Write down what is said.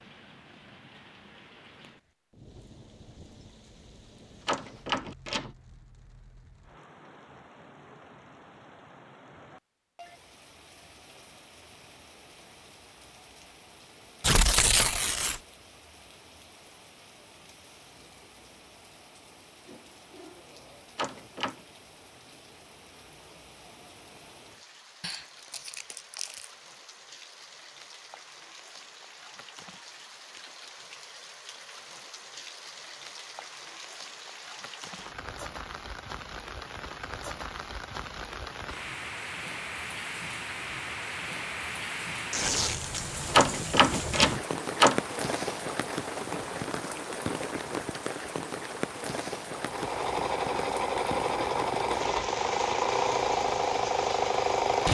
(no speech)